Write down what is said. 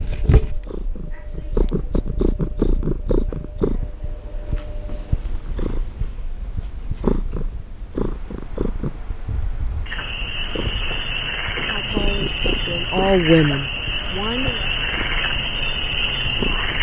Alcohol is fucking all women. One